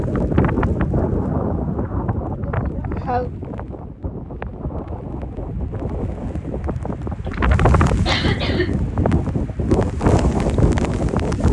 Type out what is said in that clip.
(no speech)